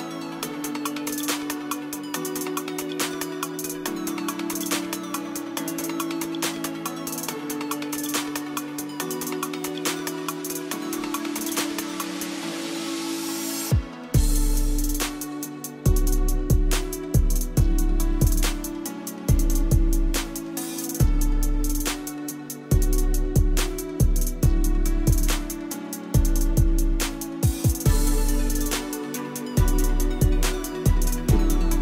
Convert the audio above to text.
(no speech)